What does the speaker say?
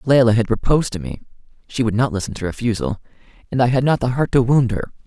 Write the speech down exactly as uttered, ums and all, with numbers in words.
Layla had proposed to me. She would not listen to refusal, and I had not the heart to wound her,